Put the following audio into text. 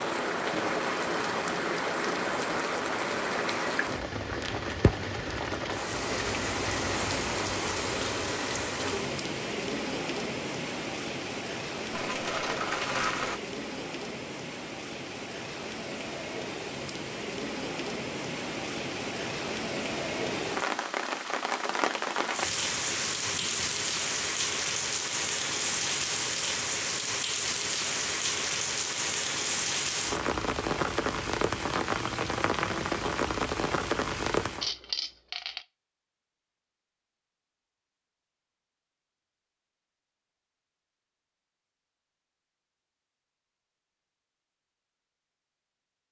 (no speech)